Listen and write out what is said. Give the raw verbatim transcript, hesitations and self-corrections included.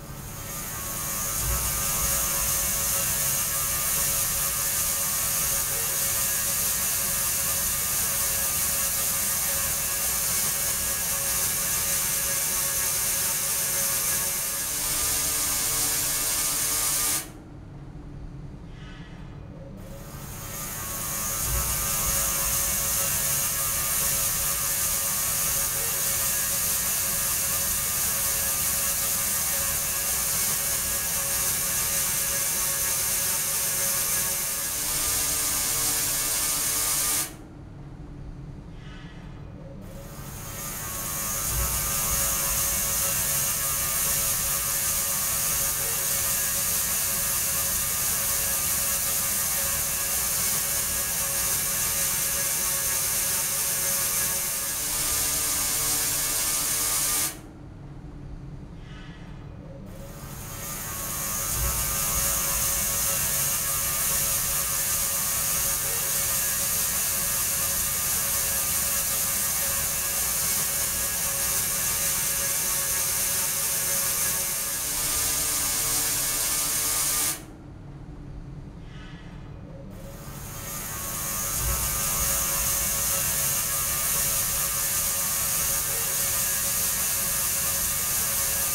(no speech)